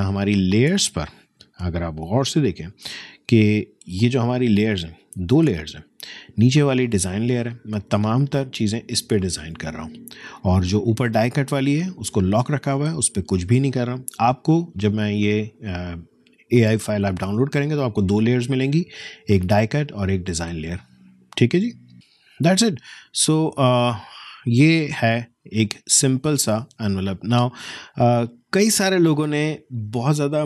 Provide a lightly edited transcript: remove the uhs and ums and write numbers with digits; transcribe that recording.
हमारी लेयर्स पर अगर आप गौर से देखें कि ये जो हमारी लेयर्स हैं, 2 लेयर्स हैं, नीचे वाली डिज़ाइन लेयर है, मैं तमाम तर चीज़ें इस पे डिज़ाइन कर रहा हूँ, और जो ऊपर डाई कट वाली है उसको लॉक रखा हुआ है, उस पर कुछ भी नहीं कर रहा हूँ। आपको जब मैं ये AI फाइल आप डाउनलोड करेंगे तो आपको 2 लेयर्स मिलेंगी, एक डाई कट और एक डिज़ाइन लेयर। ठीक है जी, दैट्स इट। सो ये है एक सिंपल सा एनवेलप। नाउ कई सारे लोगों ने बहुत ज़्यादा